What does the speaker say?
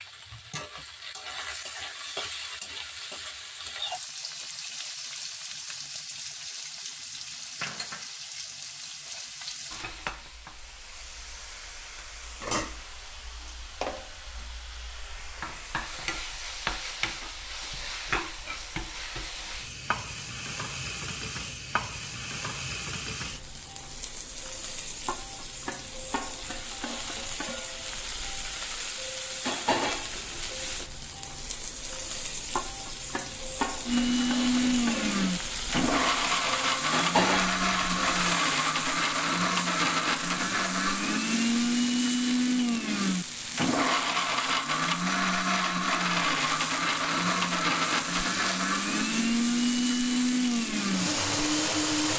(no speech)